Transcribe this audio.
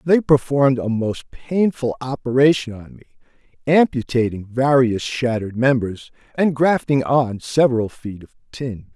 They performed a most painful operation on me, amputating various shattered members and grafting on several feet of tin.